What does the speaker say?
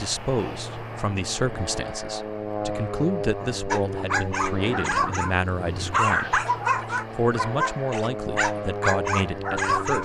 disposed from these circumstances to conclude that this world had been created in the manner I described, for it is much more likely that God made it at the first